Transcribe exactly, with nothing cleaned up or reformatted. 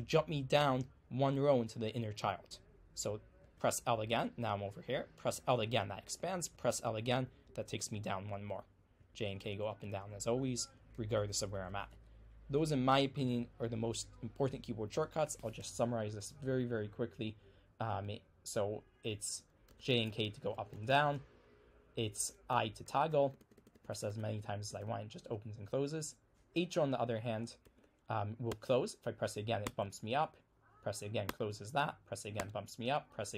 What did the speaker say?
jump me down one row into the inner child. So press L again, now I'm over here. Press L again, that expands. Press L again, that takes me down one more. J and K go up and down as always, regardless of where I'm at. Those, in my opinion, are the most important keyboard shortcuts. I'll just summarize this very, very quickly. Um, so it's J and K to go up and down. It's I to toggle. Press as many times as I want, it just opens and closes. H, on the other hand, um, will close. If I press it again, it bumps me up. Press it again, closes that. Press it again, bumps me up. Press it